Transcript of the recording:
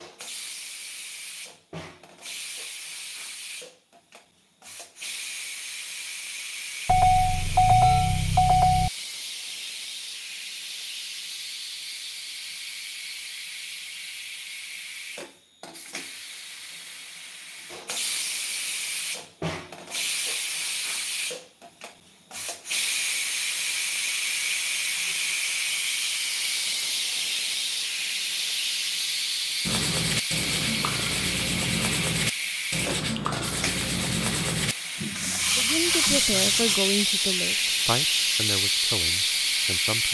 Begin to prepare for going to the lake. Fight, and there was killing, and sometimes